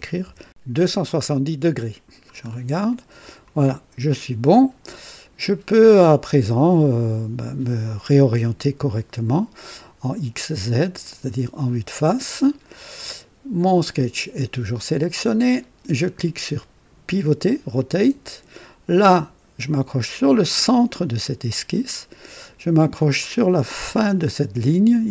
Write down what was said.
écrire 270 degrés. Je regarde, voilà, je suis bon. Je peux à présent me réorienter correctement en XZ, c'est-à-dire en vue de face. Mon sketch est toujours sélectionné. Je clique sur pivoter, rotate. Là, je m'accroche sur le centre de cette esquisse. Je m'accroche sur la fin de cette ligne